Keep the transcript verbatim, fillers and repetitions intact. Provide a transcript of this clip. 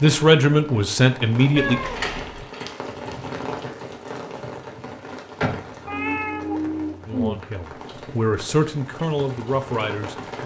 This regiment was sent immediately... where a certain colonel of the Rough Riders